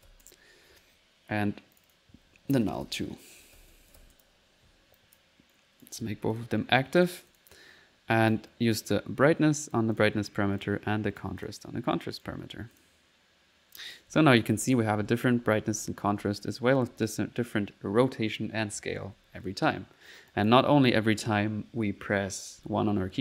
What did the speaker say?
and the null too. Let's make both of them active and use the brightness on the brightness parameter and the contrast on the contrast parameter. So now you can see we have a different brightness and contrast as well as different rotation and scale every time. And not only every time we press 1 on our keyboard,